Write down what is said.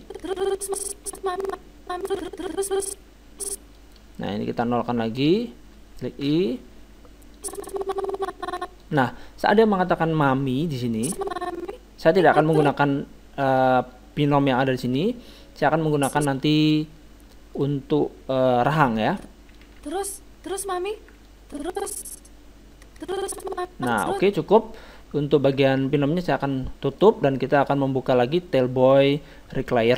Nah, ini kita nolkan lagi. Klik I. Nah, saat dia mengatakan mami di sini, saya tidak akan menggunakan binom yang ada di sini. Saya akan menggunakan nanti untuk rahang ya. Terus mami. Nah, oke, cukup. Untuk bagian binomnya saya akan tutup dan kita akan membuka lagi Tailboy Require